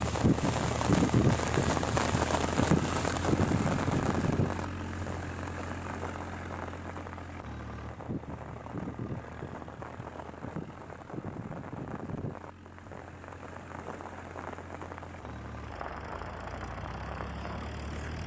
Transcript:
(no speech)